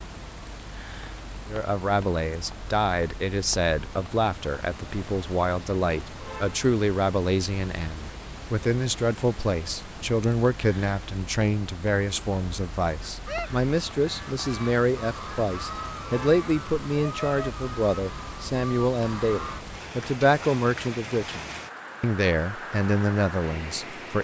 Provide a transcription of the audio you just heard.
Of Rabelais died, it is said, of laughter at the people's wild delight, a truly Rabelaisian end. Within this dreadful place, children were kidnapped and trained to various forms of vice. My mistress, Mrs. Mary F. Price, had lately put me in charge of her brother, Samuel M. Bailey, a tobacco merchant of Richmond. There, and in the Netherlands, for